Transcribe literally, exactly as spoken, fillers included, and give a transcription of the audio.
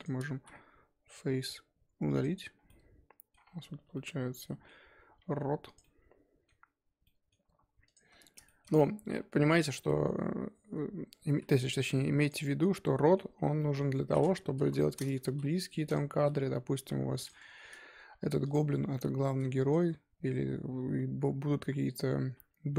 можем face удалить. У нас вот получается рот. Но понимаете, что, точнее, имейте в виду, что рот, он нужен для того, чтобы делать какие-то близкие там кадры. Допустим, у вас этот гоблин, это главный герой, или будут какие-то